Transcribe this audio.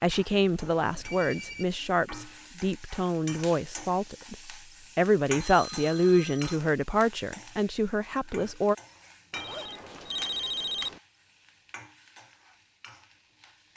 As she came to the last words, Miss Sharp's deep-toned voice faltered. Everybody felt the allusion to her departure and to her hapless